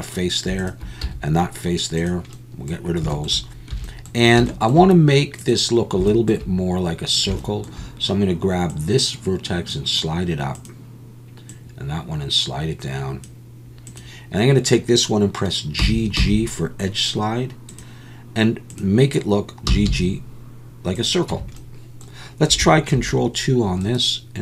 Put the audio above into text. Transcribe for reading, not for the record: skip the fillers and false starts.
face there and that face there. We'll get rid of those. And I want to make this look a little bit more like a circle. So I'm going to grab this vertex and slide it up. And that one and slide it down. And I'm going to take this one and press GG for edge slide. And make it look GG like a circle. Let's try Control 2 on this.